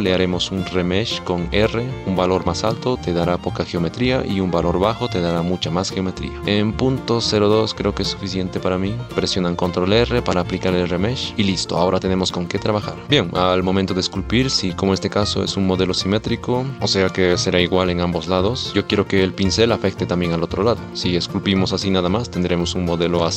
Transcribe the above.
Le haremos un remesh con R, un valor más alto te dará poca geometría y un valor bajo te dará mucha más geometría. En .02 creo que es suficiente para mí. Presionan Ctrl R para aplicar el remesh y listo, ahora tenemos con qué trabajar. Bien, al momento de esculpir, si como este caso es un modelo simétrico, o sea que será igual en ambos lados, yo quiero que el pincel afecte también al otro lado. Si esculpimos así nada más, tendremos un modelo así.